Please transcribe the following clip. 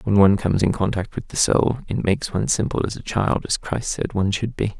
When one comes in contact with the soul, it makes one simple as a child, as Christ said one should be.